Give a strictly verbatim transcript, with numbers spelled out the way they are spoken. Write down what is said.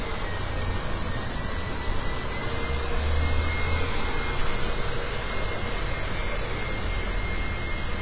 (no speech)